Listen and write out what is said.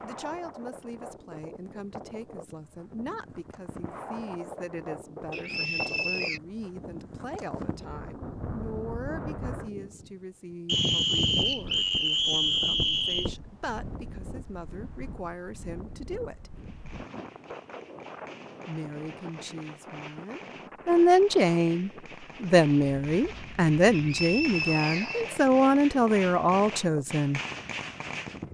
The child must leave his play and come to take his lesson, not because he sees that it is better for him to learn to read than to play all the time, nor because he is to receive a reward in the form of compensation, but because his mother requires him to do it. Mary can choose one, and then Jane, then Mary, and then Jane again, and so on until they are all chosen.